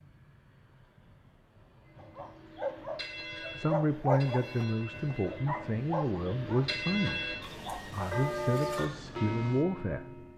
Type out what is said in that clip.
Some replied that the most important thing in the world was science. Others said it was skill in warfare.